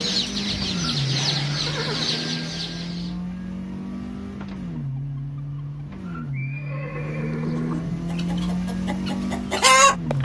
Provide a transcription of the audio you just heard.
(no speech)